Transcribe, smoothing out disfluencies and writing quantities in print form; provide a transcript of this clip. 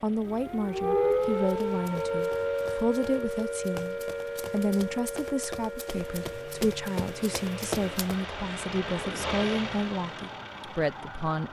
On the white margin, he wrote a line or two, folded it without sealing, and then entrusted this scrap of paper to a child who seemed to serve him in the capacity both of scullion and lackey. Spread upon